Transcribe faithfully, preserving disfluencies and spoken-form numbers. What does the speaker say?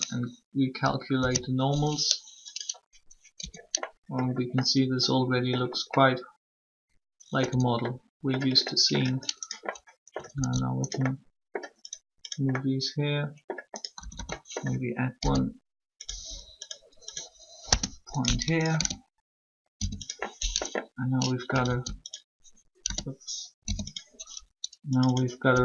and we calculate the normals. Well, we can see this already looks quite like a model we're used to seeing. And now we can move these here, maybe add one point here, and now we've got a oops, now we've got a